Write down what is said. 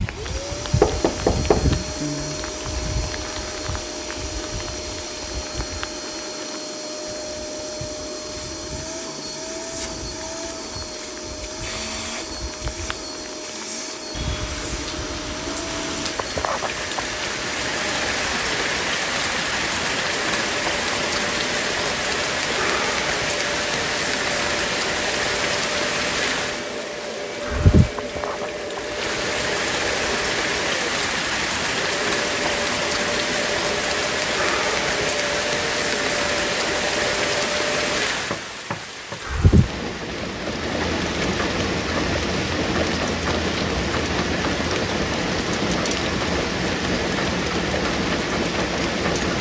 Mm.